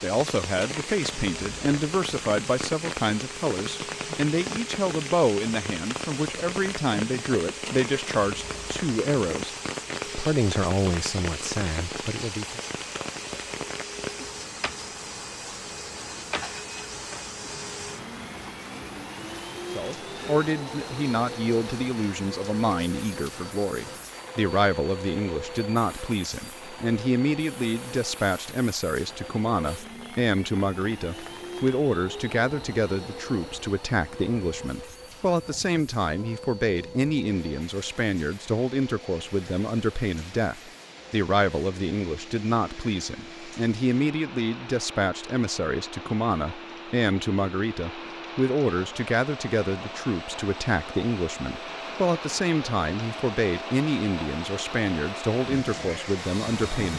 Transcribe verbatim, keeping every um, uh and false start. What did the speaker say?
They also had the face painted and diversified by several kinds of colors, and they each held a bow in the hand from which every time they drew it, they discharged two arrows. Partings are always somewhat sad, but it will be... Or did he not yield to the illusions of a mind eager for glory? The arrival of the English did not please him, and he immediately dispatched emissaries to Cumana and to Margarita, with orders to gather together the troops to attack the Englishmen, while at the same time he forbade any Indians or Spaniards to hold intercourse with them under pain of death. The arrival of the English did not please him, and he immediately dispatched emissaries to Cumana and to Margarita, with orders to gather together the troops to attack the Englishmen, while at the same time he forbade any Indians or Spaniards to hold intercourse with them under pain of